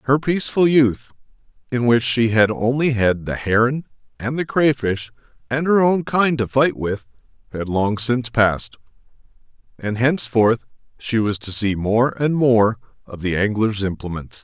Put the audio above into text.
Her peaceful youth, in which she had only had the heron and the crayfish and her own kind to fight with, had long since passed, and henceforth she was to see more and more of the angler's implements.